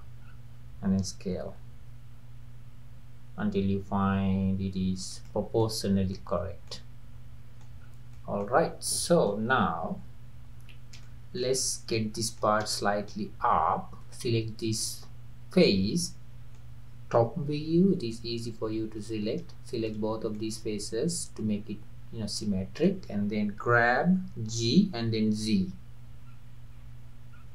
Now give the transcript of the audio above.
and then scale until you find it is proportionally correct. Alright, so now let's get this part slightly up. Select this face, top view. It is easy for you to select both of these faces to make it symmetric, and then grab G and then Z.